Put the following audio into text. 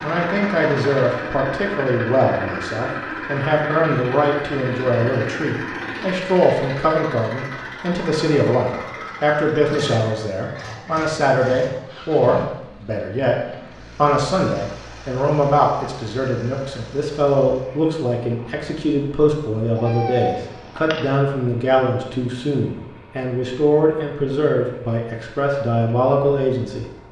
And I think I deserve particularly well myself, and have earned the right to enjoy a little treat. I stroll from Covent Garden into the City of London, after business hours there, on a Saturday, or, better yet, on a Sunday, and roam about its deserted nooks. This fellow looks like an executed postboy of other days, cut down from the gallows too soon, and restored and preserved by express diabolical agency.